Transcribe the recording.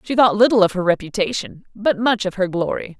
She thought little of her reputation, but much of her glory.